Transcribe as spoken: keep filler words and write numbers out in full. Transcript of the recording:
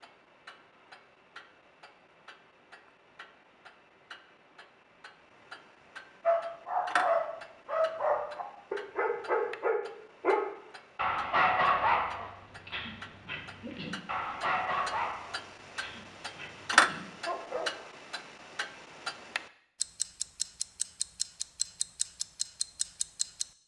(no speech)